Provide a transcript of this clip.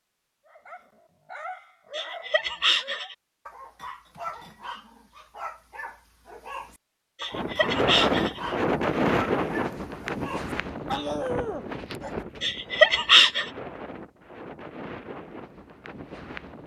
(no speech)